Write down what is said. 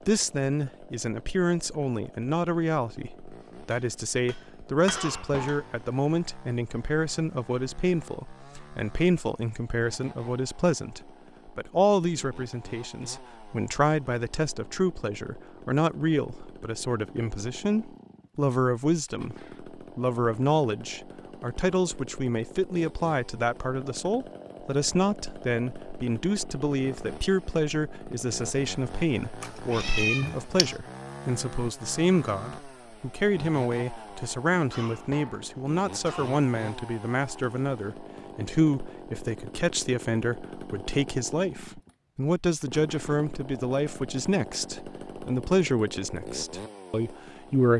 This then is an appearance only and not a reality. That is to say, the rest is pleasure at the moment and in comparison of what is painful, and painful in comparison of what is pleasant. But all these representations, when tried by the test of true pleasure, are not real, but a sort of imposition. Lover of wisdom, lover of knowledge, are titles which we may fitly apply to that part of the soul. Let us not, then, be induced to believe that pure pleasure is the cessation of pain, or pain of pleasure, and suppose the same God, who carried him away to surround him with neighbors who will not suffer one man to be the master of another, and who, if they could catch the offender, would take his life. And what does the judge affirm to be the life which is next, and the pleasure which is next? You are